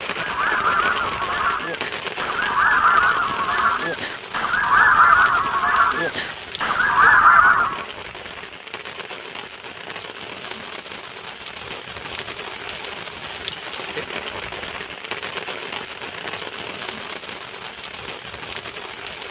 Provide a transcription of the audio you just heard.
(no speech)